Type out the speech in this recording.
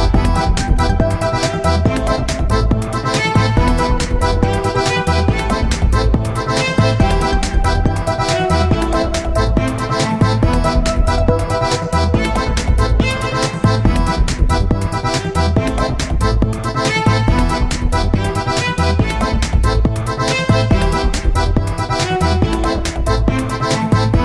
(no speech)